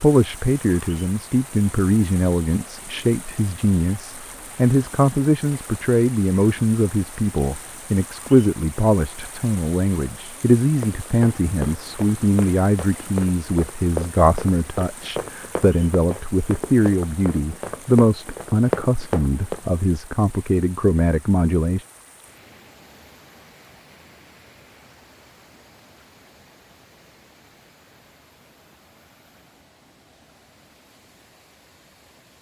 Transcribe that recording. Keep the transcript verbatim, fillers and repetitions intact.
Polish patriotism, steeped in Parisian elegance, shaped his genius, and his compositions portrayed the emotions of his people in exquisitely polished tonal language. It is easy to fancy him sweeping the ivory keys with his gossamer touch that enveloped with ethereal beauty the most unaccustomed of his complicated chromatic modulation.